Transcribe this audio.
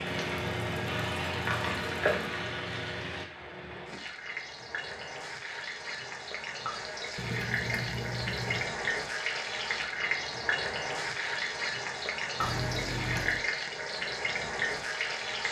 (no speech)